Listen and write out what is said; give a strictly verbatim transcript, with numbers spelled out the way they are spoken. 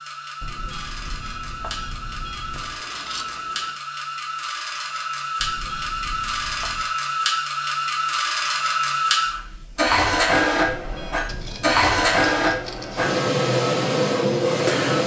(no speech)